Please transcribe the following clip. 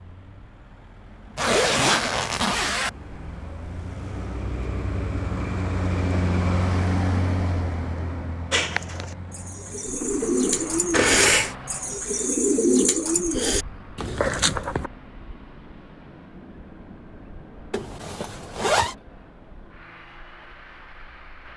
(no speech)